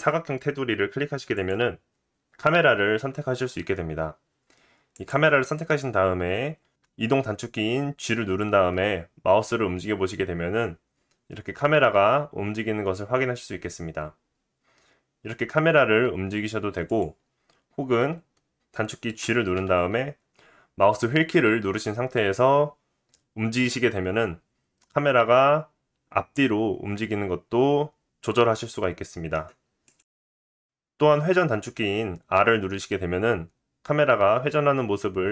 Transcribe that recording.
사각형 테두리를 클릭하시게 되면은 카메라를 선택하실 수 있게 됩니다. 이 카메라를 선택하신 다음에 이동 단축키인 G를 누른 다음에 마우스를 움직여 보시게 되면은 이렇게 카메라가 움직이는 것을 확인하실 수 있겠습니다. 이렇게 카메라를 움직이셔도 되고, 혹은 단축키 G를 누른 다음에 마우스 휠키를 누르신 상태에서 움직이시게 되면은 카메라가 앞뒤로 움직이는 것도 조절하실 수가 있겠습니다. 또한 회전 단축키인 R을 누르시게 되면은 카메라가 회전하는 모습을